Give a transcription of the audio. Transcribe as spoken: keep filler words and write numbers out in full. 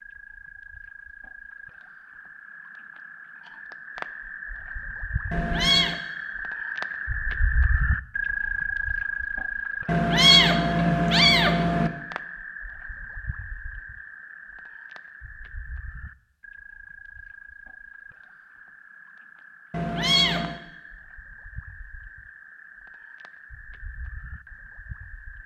(no speech)